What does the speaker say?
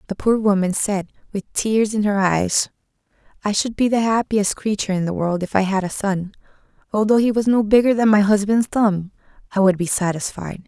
The poor woman said, with tears in her eyes, "I should be the happiest creature in the world if I had a son. Although he was no bigger than my husband's thumb, I would be satisfied.